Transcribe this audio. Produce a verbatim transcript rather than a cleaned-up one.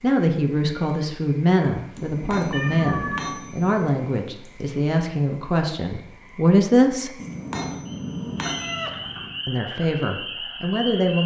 Now the Hebrews call this food manna, with a particle man. In our language is the asking of a question, "What is this?" in their favor, and whether they will